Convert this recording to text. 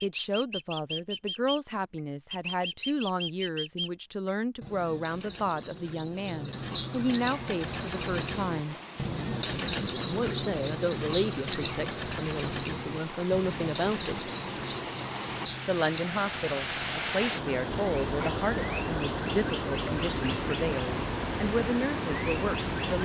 It showed the father that the girl's happiness had had 2 long years in which to learn to grow around the thought of the young man, whom he now faced for the first time. I might say I don't believe your pretext for coming on to speak to her. I know nothing about it. The London hospital, a place we are told where the hardest and most difficult conditions prevailed, and where the nurses were worked